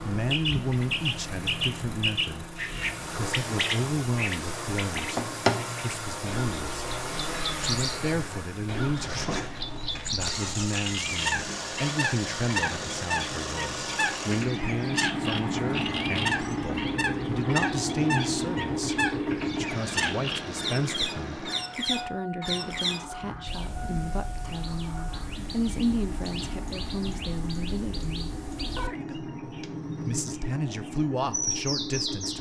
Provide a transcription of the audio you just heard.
Man and woman each had a different method. Cosette was overwhelmed with clothes. This was the woman's. She went barefooted and winter. That was the man's room. Everything trembled at the sound of her voice. Window panes, furniture, and people. He did not disdain his servants, which caused his wife to dispense with them. He kept her under David Jones's hat shop in the Buck Tavern yard, and his Indian friends kept their ponies there when they visited him. Mrs. Tanager flew off a short distance to